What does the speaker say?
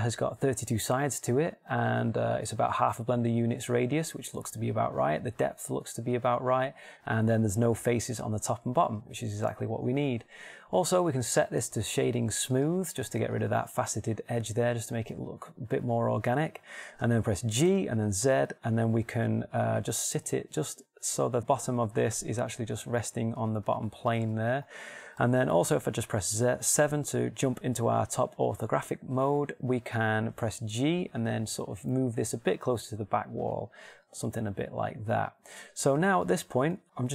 has got 32 sides to it, and it's about half a blender unit's radius, which looks to be about right. The depth looks to be about right, and then there's no faces on the top and bottom, which is exactly what we need. Also, we can set this to shading smooth, just to get rid of that faceted edge there, just to make it look a bit more organic. And then press G and then Z, and then we can just sit it just so the bottom of this is actually just resting on the bottom plane there. And then also, if I just press Z7 to jump into our top orthographic mode, we can press G and then sort of move this a bit closer to the back wall, something a bit like that. So now at this point, I'm just